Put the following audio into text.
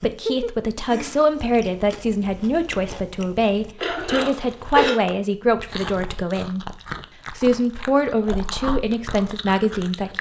But Keith, with a tug so imperative that Susan had no choice but to obey, turned his head quite away as he groped for the door to go in. Susan pored over the 2 inexpensive magazines that